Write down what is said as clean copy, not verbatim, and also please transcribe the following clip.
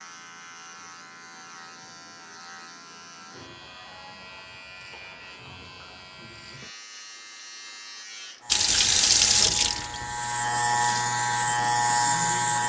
(no speech)